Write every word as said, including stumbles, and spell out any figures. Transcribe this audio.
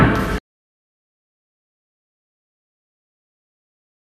(no speech)